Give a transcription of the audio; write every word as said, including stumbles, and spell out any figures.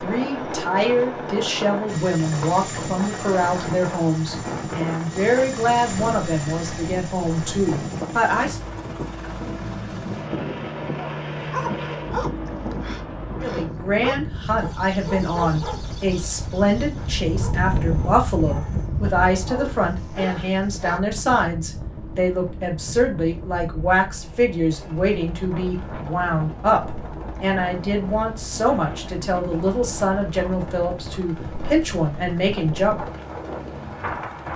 Three tired, disheveled women walked from the corral to their homes, and very glad one of them was to get home, too. But I... Really grand hunt I have been on. A splendid chase after buffalo, with eyes to the front and hands down their sides. They looked absurdly like wax figures waiting to be wound up. And I did want so much to tell the little son of General Phillips to pinch one and make him jump.